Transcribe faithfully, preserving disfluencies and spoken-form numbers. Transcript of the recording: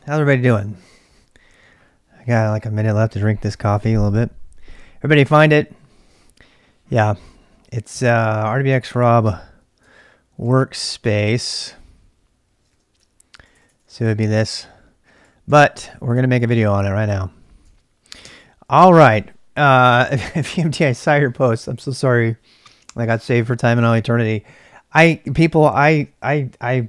How's everybody doing? I got like a minute left to drink this coffee a little bit. Everybody find it? Yeah, it's uh, R D B X Rob Workspace. So it would be this, but we're gonna make a video on it right now. All right, uh, V M T, I saw your post. I'm so sorry. I got saved for time and all eternity. I people, I I I